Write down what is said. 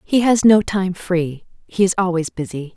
He has no time free. He is always busy.